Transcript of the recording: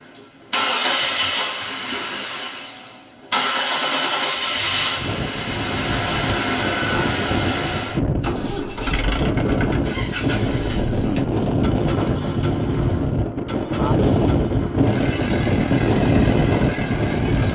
(no speech)